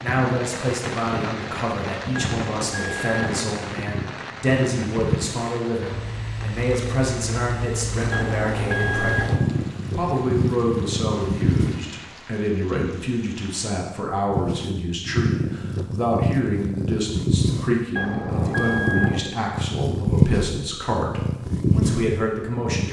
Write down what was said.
Now let us place the body under cover, that each one of us may defend this old man, dead as he would his father living, and may his presence in our midst render the barricade impregnable. Probably the road was seldom used. At any rate, the fugitive sat for hours in his tree, without hearing in the distance the creaking of the ungreased axle of a peasant's cart. Once we had heard the commotion